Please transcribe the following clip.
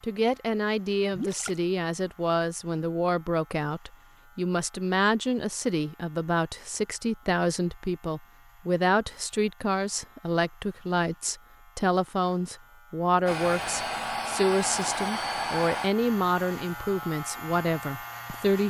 To get an idea of the city as it was when the war broke out, you must imagine a city of about 60,000 people, without streetcars, electric lights, telephones, waterworks, sewer system, or any modern improvements whatever. 30